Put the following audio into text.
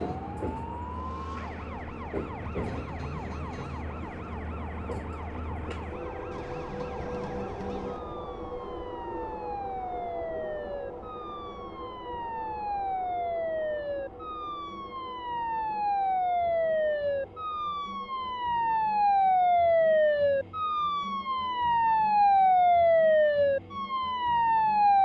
(no speech)